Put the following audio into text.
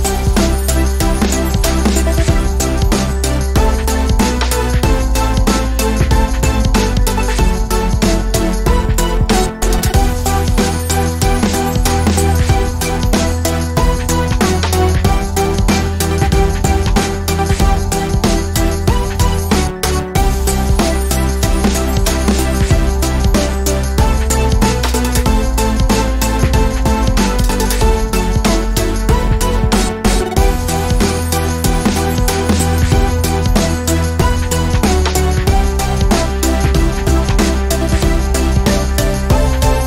(no speech)